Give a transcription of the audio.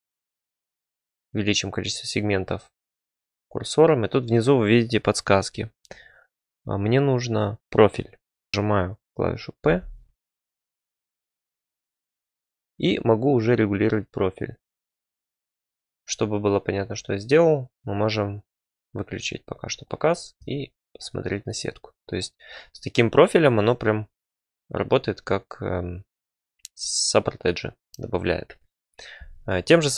Увеличим количество сегментов курсором. И тут внизу вы видите подсказки. Мне нужно профиль. Нажимаю клавишу P. И могу уже регулировать профиль. Чтобы было понятно, что я сделал, мы можем выключить пока что показ и посмотреть на сетку. То есть с таким профилем оно прям работает как Support Edge добавляет. Тем же